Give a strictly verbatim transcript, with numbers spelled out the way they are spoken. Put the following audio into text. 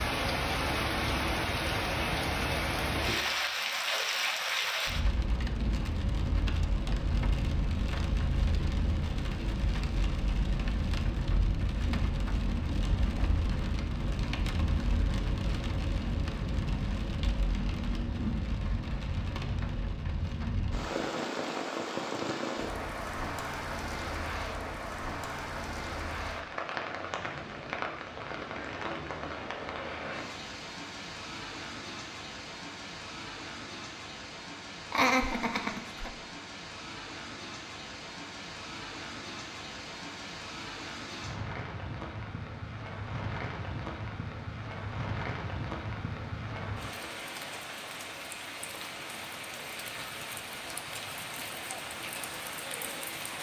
(no speech)